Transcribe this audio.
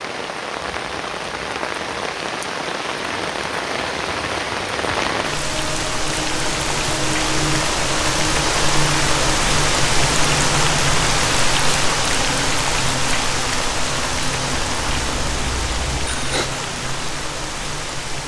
(no speech)